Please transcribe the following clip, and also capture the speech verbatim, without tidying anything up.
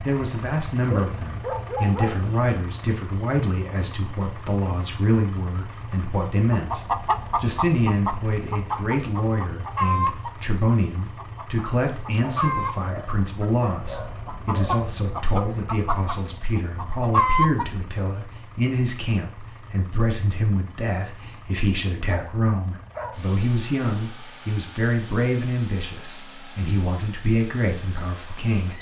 There was a vast number of them, and different writers differed widely as to what the laws really were and what they meant. Justinian employed a great lawyer named Tribonian to collect and simplify the principal laws. It is also told that the apostles Peter and Paul appeared to Attila in his camp and threatened him with death if he should attack Rome. Though he was young, he was very brave and ambitious, and he wanted to be a great and powerful king.